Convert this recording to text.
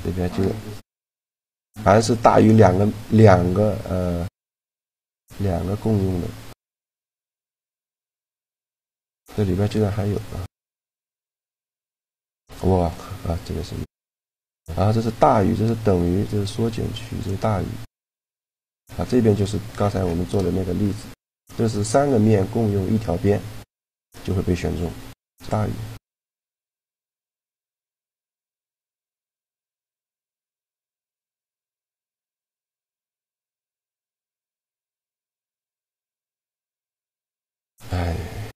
这边就凡是大于两个共用的，这里边居然还有啊！哇啊，这个是，然后这是大于，这是等于，这是缩减区，这是大于。啊，这边就是刚才我们做的那个例子，这是3个面共用1条边，就会被选中，大于。哎。